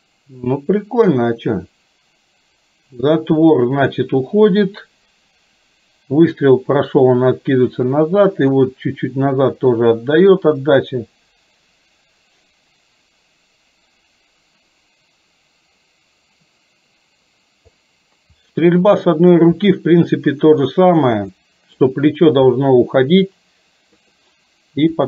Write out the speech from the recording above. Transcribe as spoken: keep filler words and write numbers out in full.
Ну, прикольно, а что? Затвор, значит, уходит. Выстрел прошел, он откидывается назад. И вот чуть-чуть назад тоже отдает отдачи. Стрельба с одной руки, в принципе, то же самое, что плечо должно уходить. И